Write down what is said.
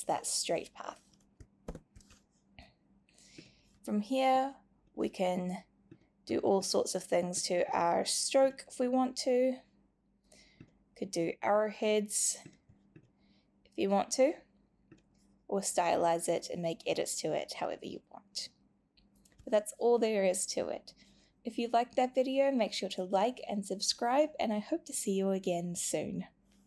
that straight path. From here, we can do all sorts of things to our stroke if we want to. Could do arrowheads if you want to, or stylize it and make edits to it however you want. But that's all there is to it. If you liked that video, make sure to like and subscribe, and I hope to see you again soon.